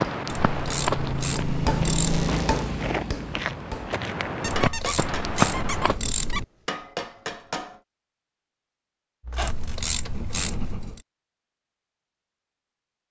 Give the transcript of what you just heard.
(no speech)